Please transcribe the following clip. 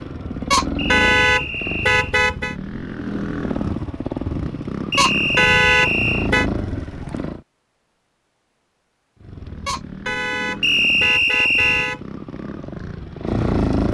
(no speech)